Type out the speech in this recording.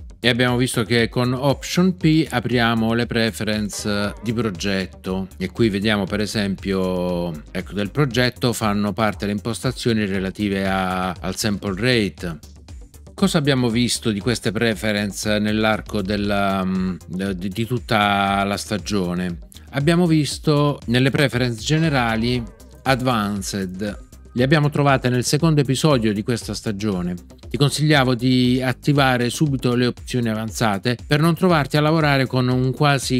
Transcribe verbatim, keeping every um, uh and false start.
E abbiamo visto che con Option P apriamo le preference di progetto e qui vediamo per esempio, ecco, del progetto fanno parte le impostazioni relative a, al sample rate. Cosa abbiamo visto di queste preference nell'arco della, di, di tutta la stagione? Abbiamo visto nelle preference generali Advanced. Le abbiamo trovate nel secondo episodio di questa stagione. Ti consigliavo di attivare subito le opzioni avanzate per non trovarti a lavorare con un quasi